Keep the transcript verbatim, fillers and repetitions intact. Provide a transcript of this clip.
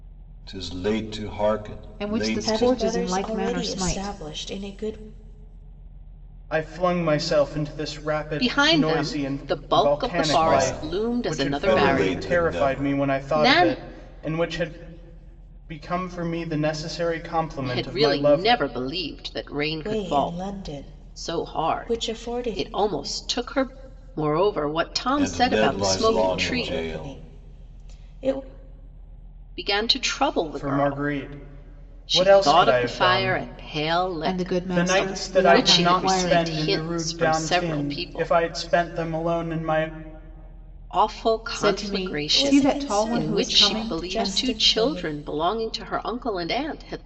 'Tis late to hearken. And which the forges in like manner smite. Established in a good. I flung myself into this rapid, Behind noisy, them, and the bulk of the forest light, loomed as another barrier. Which had terrified me when I thought Nan of it, and which had become for me the necessary complement of really my love. I had really never believed that rain could Way fall in London, so hard. Which afforded it almost took her. Moreover, what Tom said about the smoking tree it began to trouble the for girl. Marguerite. She what else thought of the fire and pale lit, and the good the nights that I did not spend in the Rue d'Antin, if I had spent them alone in my awful conflagration, in which she believed two children belonging to her uncle and aunt had